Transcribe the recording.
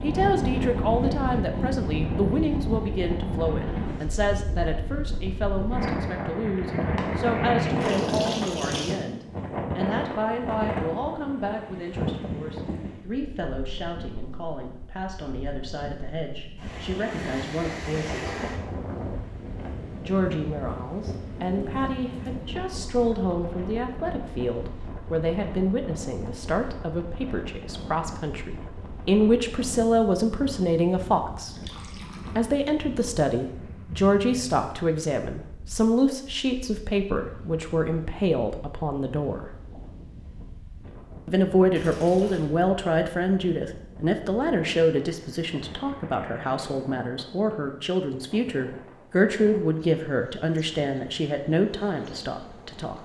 He tells Dietrich all the time that presently the winnings will begin to flow in, and says that at first a fellow must expect to lose, so as to win all more in the end, and that by and by it will all come back with interest, of course. 3 fellows shouting and calling passed on the other side of the hedge. She recognized one of the voices. Georgie Merralls and Patty had just strolled home from the athletic field, where they had been witnessing the start of a paper chase cross-country, in which Priscilla was impersonating a fox. As they entered the study, Georgie stopped to examine some loose sheets of paper which were impaled upon the door. Vin avoided her old and well-tried friend Judith, and if the latter showed a disposition to talk about her household matters or her children's future, Gertrude would give her to understand that she had no time to stop to talk.